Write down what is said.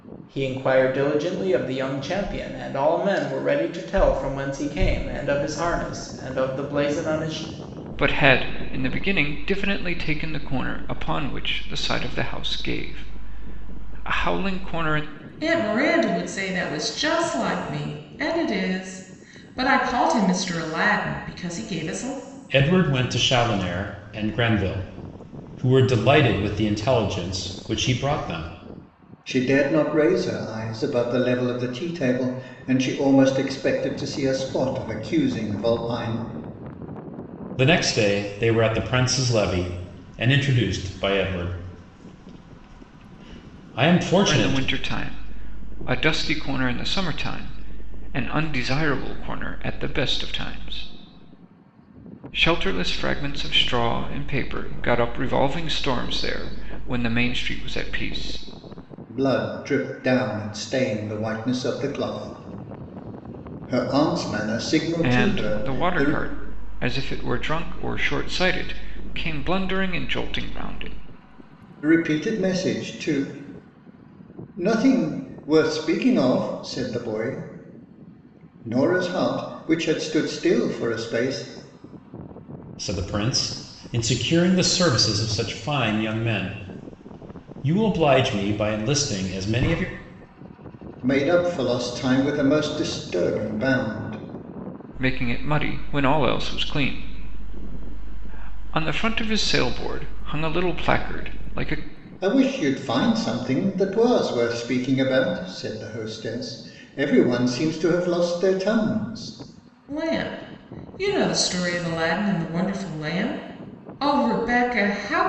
He inquired diligently of the young champion, and all men were ready to tell from whence he came, and of his harness, and of the blazon on his but had, in the beginning, diffidently taken the corner upon which the side of the house gave. A howling corner. Aunt Miranda would say that was just like me, and it is. But I called him Mr. Aladdin because he gave us a... Edward went to Challoner and Granville, who were delighted with the intelligence which he brought them. She dared not raise her eyes above the level of the tea-table, and she almost expected to see a spot of accusing vulpine. The next day they were at the Prince's levee, and introduced by Edward. I am fortunate... In the winter time, a dusty corner in the summer time, an undesirable corner at the best of times. Shelterless fragments of straw and paper got up revolving storms there when the main street was at peace. Blood dripped down and stained the whiteness of the cloth. Her aunt's manner signaled to her... And the water cart, as if it were drunk or short-sighted, came blundering and jolting round it. A repeated message, too. Nothing worth speaking of, said the boy. Nora's heart, which had stood still for a space, said the Prince, in securing the services of such fine young men. You will oblige me by enlisting as many of your... Made up for lost time with a most disturbing bound, making it muddy when all else was clean. On the front of his sailboard hung a little placard, like a... I wish you'd find something that was worth speaking about, said the hostess. Everyone seems to have lost their tongues. Lamp. You know the story of Aladdin and the Wonderful Lamp? Oh, Rebecca, how